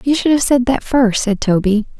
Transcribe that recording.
You should have said that first, said Toby.